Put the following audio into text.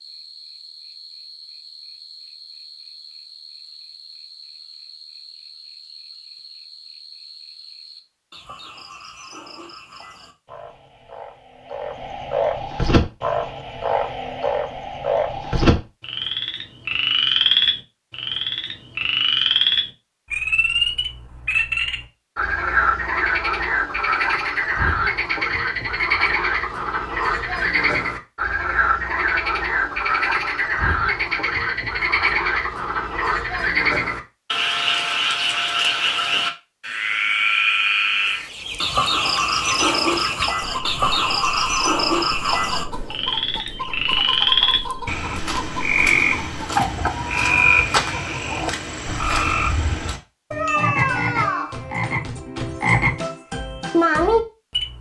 Mami,